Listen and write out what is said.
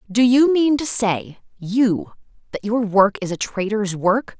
Do you mean to say, that your work is a traitor's work?